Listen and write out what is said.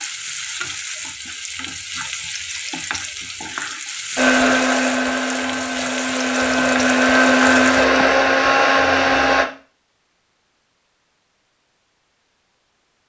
(no speech)